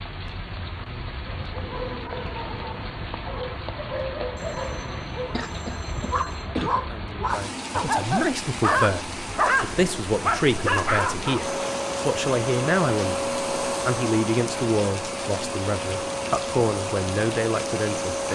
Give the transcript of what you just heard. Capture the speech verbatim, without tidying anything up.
It's a nice little bird. If this was what the tree could not bear to hear, what shall I hear now, I wonder? And he leaned against the wall, lost in reverie, that corner where no daylight could enter.